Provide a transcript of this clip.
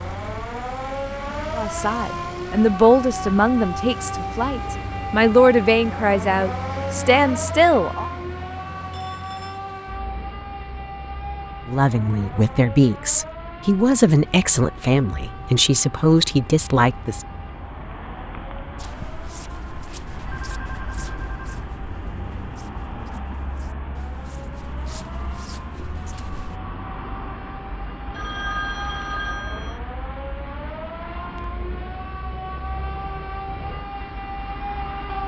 Aside, and the boldest among them takes to flight. My Lord Yvain cries out, "Stand still!" Lovingly with their beaks. He was of an excellent family, and she supposed he disliked this.